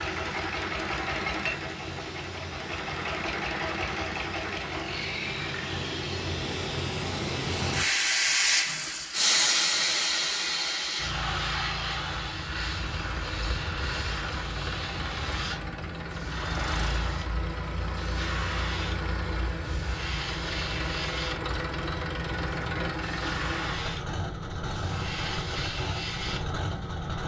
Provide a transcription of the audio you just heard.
(no speech)